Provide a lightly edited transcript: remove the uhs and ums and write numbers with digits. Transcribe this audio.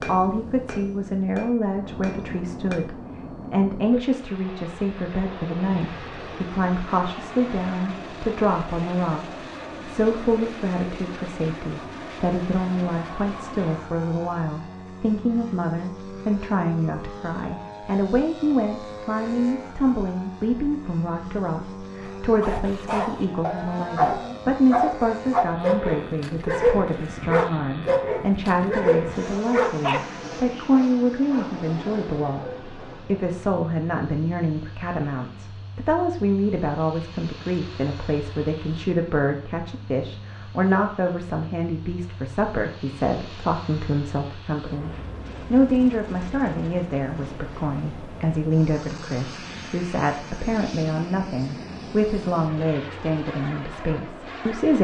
All he could see was a narrow ledge where the tree stood, and anxious to reach a safer bed for the night, he climbed cautiously down to drop on the rock, so full of gratitude for safety that he could only lie quite still for a little while, thinking of Mother and trying not to cry. And away he went, climbing, tumbling, leaping from rock to rock, toward the place where the eagle had alighted. But Mrs. Barker got on bravely with the support of his strong arm, and chatted away so delightfully that Corny would really have enjoyed the walk if his soul had not been yearning for catamounts. The fellows we read about always come to grief in a place where they can shoot a bird, catch a fish, or knock over some handy beast for supper, he said, talking to himself for company. No danger of my starving, is there? Whispered Corny, as he leaned over to Chris, who sat apparently on nothing, with his long legs dangling into space. Whose is it?